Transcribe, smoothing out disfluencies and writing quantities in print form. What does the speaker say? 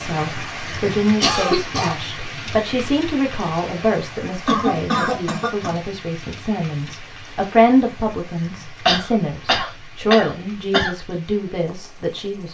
So Virginia's face flushed, but she seemed to recall a verse that Mr. Gray had used for one of his recent sermons, a friend of publicans and sinners. Surely Jesus would do this that she was